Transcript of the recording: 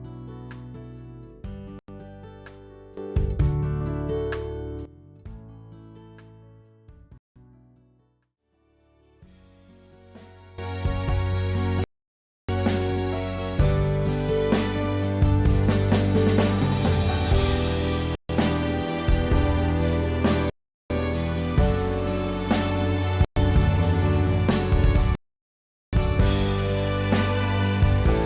(no speech)